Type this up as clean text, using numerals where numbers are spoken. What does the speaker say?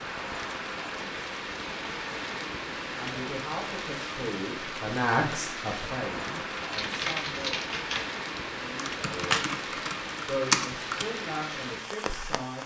On behalf of his crew, Panax, a plane, and some more crew members, there is a screen up on the ship's side